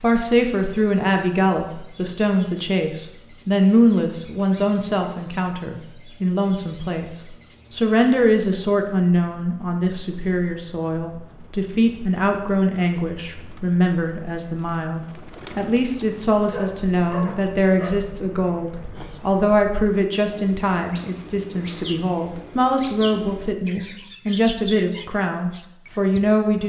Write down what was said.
Far safer through an abbey gallop, the stones a chase, Than moonless one's own self encounter in lonesome place. Surrender is a sort unknown on this superior soil, defeat an outgrown anguish, remembered as the mild. At least it solaces to know that there exists a gold, although I prove it just in time its distance to behold. Smallest robe will fit me, and just a bit of crown, for you know we do